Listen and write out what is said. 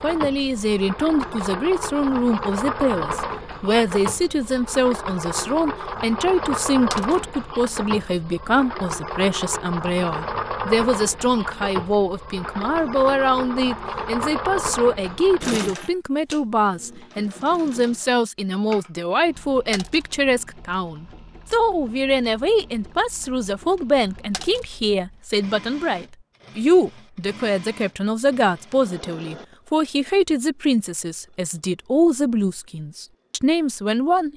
Finally, they returned to the great throne room of the palace, where they seated themselves on the throne and tried to think what could possibly have become of the precious umbrella. There was a strong high wall of pink marble around it, and they passed through a gate made of pink metal bars and found themselves in a most delightful and picturesque town. "So we ran away and passed through the fog bank and came here," said Button Bright. "You," declared the captain of the guards positively, for he hated the princesses, as did all the Blueskins. Names when one